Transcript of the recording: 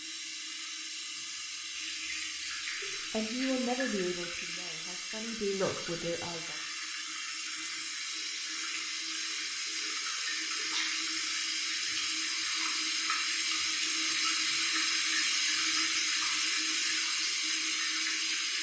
And he will never be able to know how funny they look with their eyes on.